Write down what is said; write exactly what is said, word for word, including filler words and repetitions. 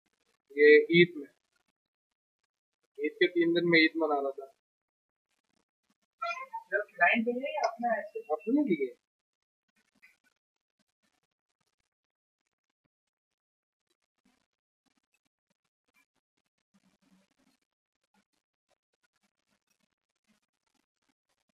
ये ईद में, ईद के तीन दिन में ईद मना रहा था। क्लाइंट के लिए अपना अपने लिए